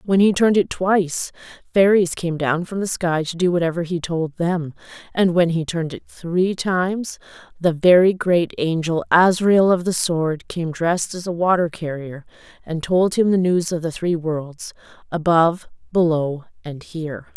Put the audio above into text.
When he turned it twice, fairies came down from the sky to do whatever he told them. And when he turned it 3 times, the very great angel Azrael of the sword came dressed as a water carrier and told him the news of the 3 worlds, above, below, and here.